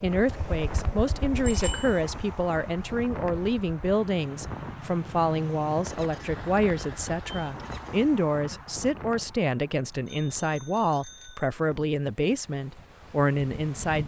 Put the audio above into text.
In earthquakes, most injuries occur as people are entering or leaving buildings, from falling walls, electric wires, etc. Indoors, sit or stand against an inside wall, preferably in the basement, or in an inside